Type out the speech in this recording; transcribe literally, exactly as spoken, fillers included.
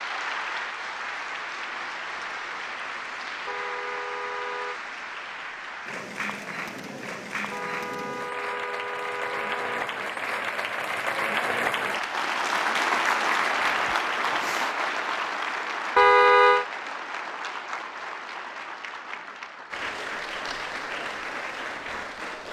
(no speech)